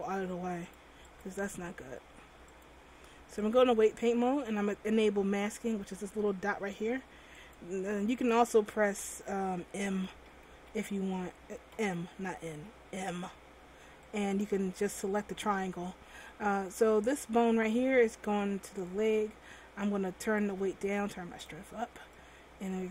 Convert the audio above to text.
out of the way, because that's not good. So I'm going to go into weight paint mode, and I'm going to enable masking, which is this little dot right here. And you can also press M if you want. M, not N. M. And you can just select the triangle. So this bone right here is going to the leg. I'm going to turn the weight down, turn my strength up, and